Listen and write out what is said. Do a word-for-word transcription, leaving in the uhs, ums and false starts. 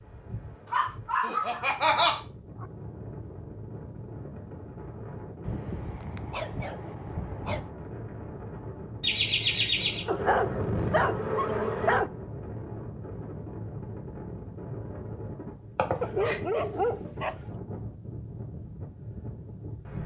(no speech)